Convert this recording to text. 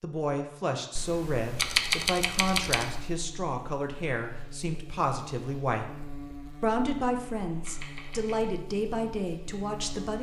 The boy flushed so red that by contrast his straw-colored hair seemed positively white. Surrounded by friends, delighted day by day to watch the budding